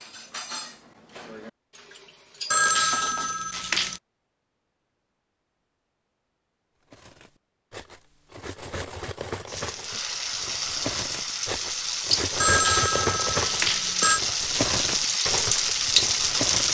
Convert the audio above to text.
(no speech)